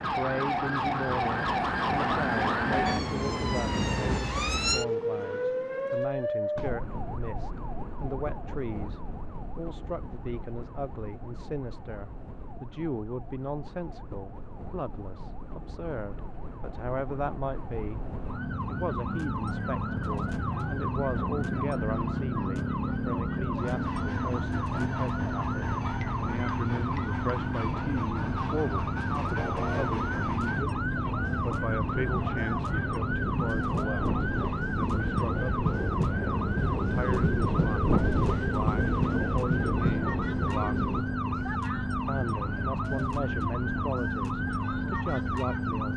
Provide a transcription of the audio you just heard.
grey, windy morning. In the clouds, making towards the west, storm clouds, the mountains girt with mist, and the wet trees, all struck the beacon as ugly and sinister. The duel would be nonsensical, bloodless, absurd, but however that might be, it was a heathen spectacle, and it was altogether unseemly for an ecclesiastical person to be present at it. In the afternoon, refreshed by tea, we went forward, without the public but by a fatal chance we fell too far to the left, and we struck up the road, tired of this fun, live, according to names, philosophy. And then must one measure men's qualities, to judge rightly of